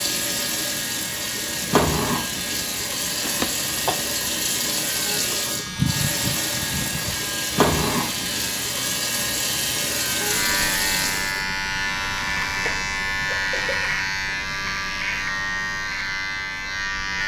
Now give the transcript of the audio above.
(no speech)